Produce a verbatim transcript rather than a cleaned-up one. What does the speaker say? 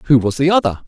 Who was the other?